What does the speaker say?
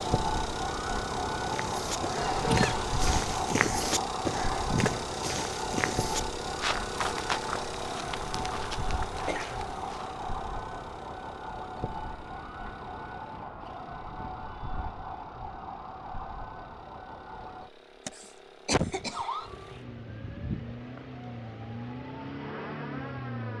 (no speech)